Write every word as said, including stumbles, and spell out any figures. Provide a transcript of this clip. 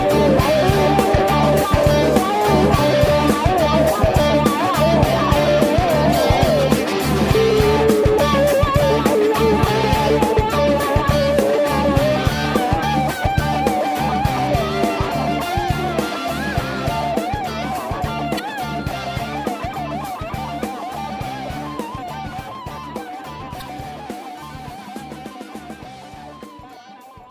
(no speech)